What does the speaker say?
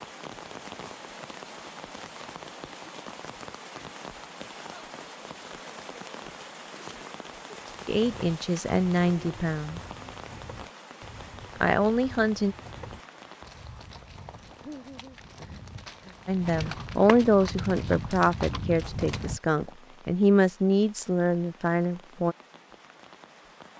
8 inches and 90 pounds. I only hunt in them. Only those who hunt for profit care to take the skunk, and he must needs learn the finer point.